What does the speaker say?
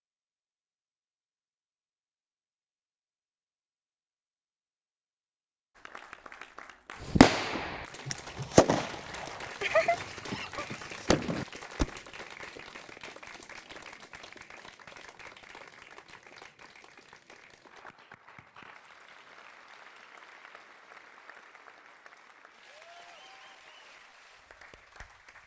(no speech)